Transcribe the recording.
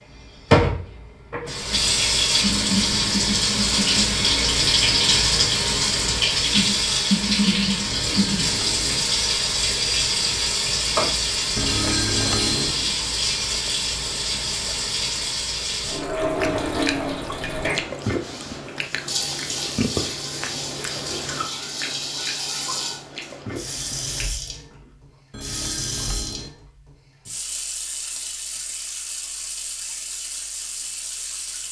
(no speech)